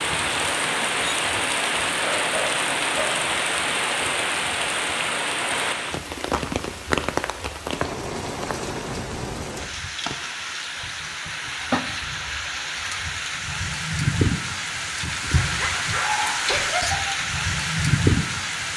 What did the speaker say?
(no speech)